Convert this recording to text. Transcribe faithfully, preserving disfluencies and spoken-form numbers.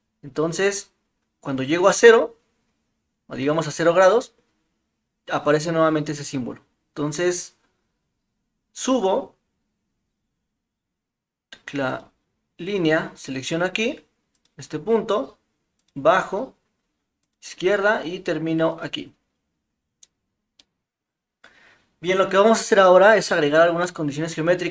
Entonces, cuando llego a cero, o digamos a cero grados, aparece nuevamente ese símbolo. Entonces, subo la línea, selecciono aquí, este punto, bajo, izquierda y termino aquí. Bien, lo que vamos a hacer ahora es agregar algunas condiciones geométricas.